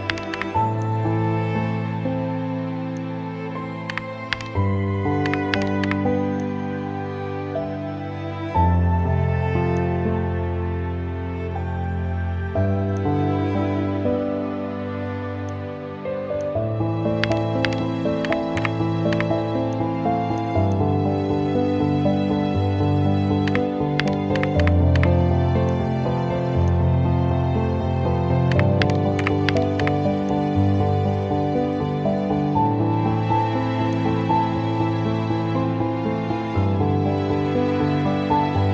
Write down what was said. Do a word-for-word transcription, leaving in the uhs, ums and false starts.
(no speech)